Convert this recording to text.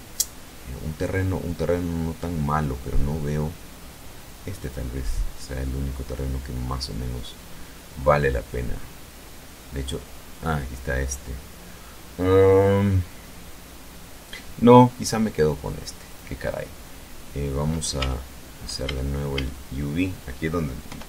un terreno no tan malo, pero no veo este. Tal vez sea el único terreno que más o menos vale la pena. De hecho, aquí está este. No, quizá me quedo con este. Qué caray. Vamos a hacer de nuevo el UV. Aquí es donde